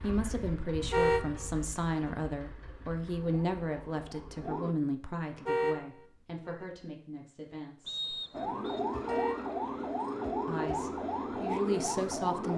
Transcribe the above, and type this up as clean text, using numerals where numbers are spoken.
He must have been pretty sure from some sign or other, or he would never have left it to her womanly pride to give way, and for her to make the next advance. Eyes, usually so soft and